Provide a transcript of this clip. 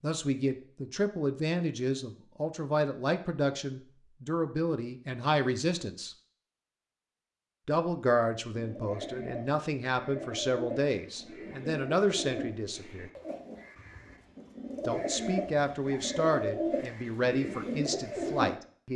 Thus, we get the triple advantages of ultraviolet light production, durability, and high resistance. Double guards were then posted, and nothing happened for several days. And then another sentry disappeared. Don't speak after we have started, and be ready for instant flight.